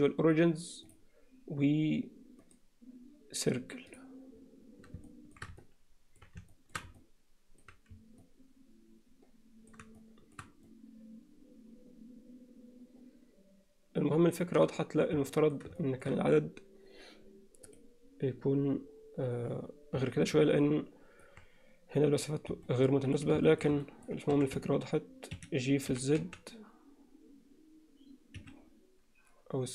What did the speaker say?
الاوريجنز و سيركل. المهم الفكرة واضحة. تلاقي المفترض ان كان العدد يكون غير كده شوية لان هنا المسافات غير متناسبة، لكن المهم الفكرة وضحت. جي في الزد او